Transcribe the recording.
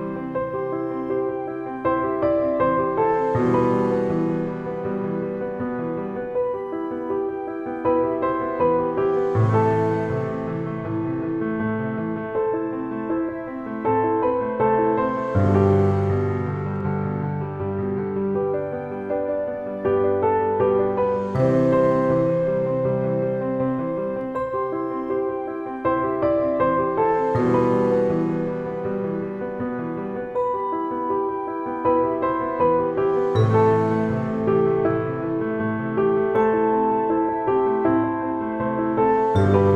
(no speech)